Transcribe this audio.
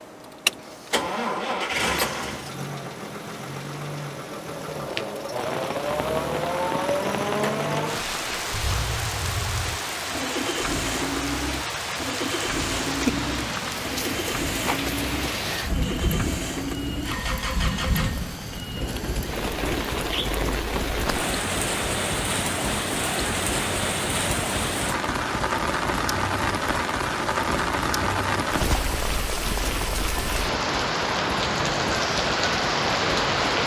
(no speech)